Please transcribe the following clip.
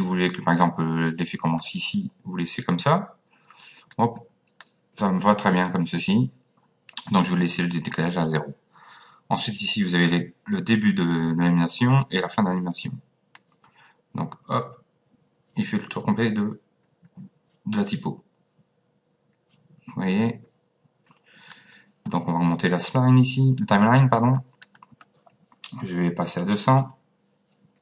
vous voulez que par exemple l'effet commence ici, vous laissez comme ça. Hop, ça me va très bien comme ceci. Donc je vais laisser le décalage à 0. Ensuite ici vous avez le début de l'animation et la fin de l'animation. Donc hop, il fait le tour complet de la typo. Vous voyez. Donc on va remonter la timeline ici, je vais passer à 200.